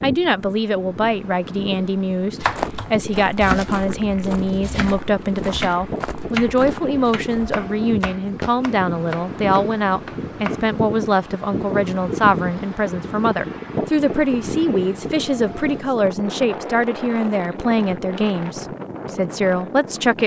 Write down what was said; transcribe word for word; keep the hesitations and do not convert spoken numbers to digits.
"I do not believe it will bite," Raggedy Andy mused, as he got down upon his hands and knees and looked up into the shell. When the joyful emotions of reunion had calmed down a little, they all went out and spent what was left of Uncle Reginald's sovereign in presents for Mother. Through the pretty seaweeds, fishes of pretty colors and shapes darted here and there, playing at their games. Said Cyril, "Let's chuck it